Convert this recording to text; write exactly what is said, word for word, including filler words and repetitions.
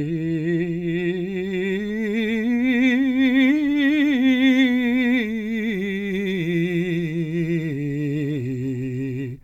(no speech)